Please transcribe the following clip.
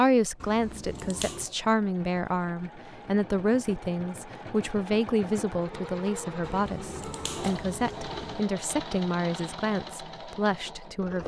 Darius glanced at Cosette's charming bare arm, and at the rosy things which were vaguely visible through the lace of her bodice, and Cosette, intercepting Marius' glance, blushed to her